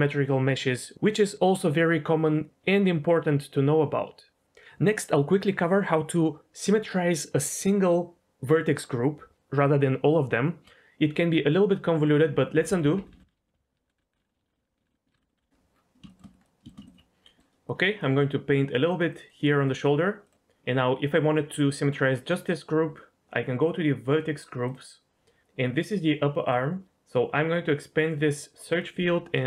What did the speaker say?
symmetrical meshes, which is also very common and important to know about. Next, I'll quickly cover how to symmetrize a single vertex group rather than all of them. It can be a little bit convoluted, but let's undo. Okay, I'm going to paint a little bit here on the shoulder. And now if I wanted to symmetrize just this group, I can go to the vertex groups. And this is the upper arm. So I'm going to expand this search field and